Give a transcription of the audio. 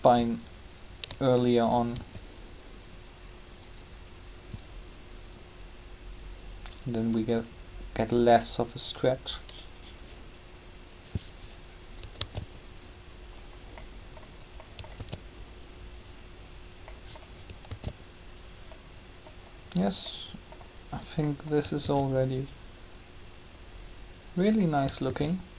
buying earlier on. And then we get less of a stretch. Yes, I think this is already really nice looking.